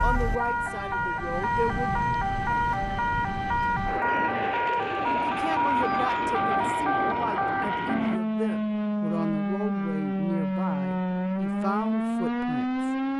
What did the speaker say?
On the right side of the road, there would... The camera had not taken a single bite of any of them, but on the roadway nearby, he found footprints.